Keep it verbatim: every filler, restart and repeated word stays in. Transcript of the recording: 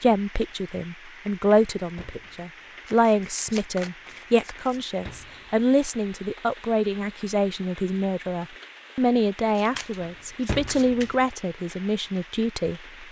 Jem pictured him, and gloated on the picture, lying smitten, yet conscious, and listening to the upbraiding accusation of his murderer. Many a day afterwards he bitterly regretted his omission of duty.